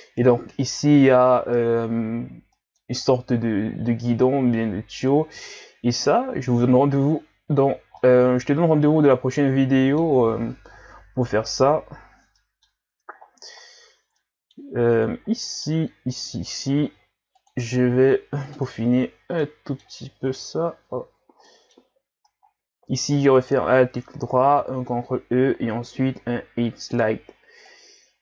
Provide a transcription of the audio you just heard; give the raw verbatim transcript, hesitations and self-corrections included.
Et donc ici il y a euh, une sorte de, de guidon, bien de tuyau. Et ça, je vous donne rendez-vous dans, euh, je te donne rendez-vous de la prochaine vidéo euh, pour faire ça. Euh, ici, ici, ici, je vais peaufiner un tout petit peu ça. Oh. Ici, je vais faire un clic droit, un contrôle E et ensuite un H slide.